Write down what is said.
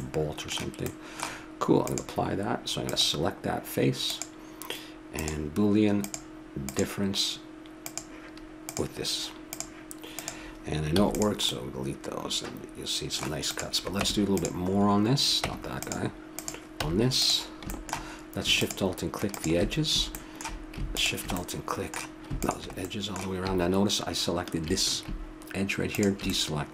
bolt or something. Cool, I'm going to apply that. So I'm going to select that face and Boolean difference with this. And I know it works, so we'll delete those and you'll see some nice cuts. But let's do a little bit more on this, not that guy. On this, let's Shift Alt and click the edges. Shift Alt and click those edges all the way around. Now notice I selected this edge right here, deselect